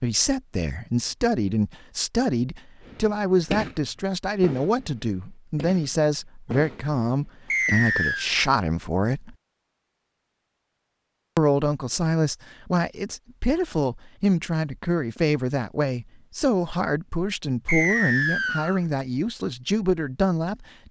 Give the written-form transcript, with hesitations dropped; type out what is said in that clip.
He sat there and studied till I was that distressed I didn't know what to do. And then he says, very calm, and I could have shot him for it, "Poor old Uncle Silas. Why, it's pitiful, him trying to curry favor that way. So hard-pushed and poor, and yet hiring that useless Jubiter Dunlap